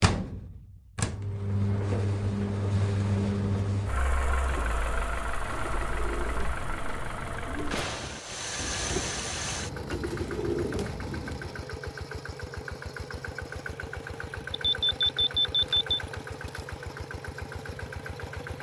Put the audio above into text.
(no speech)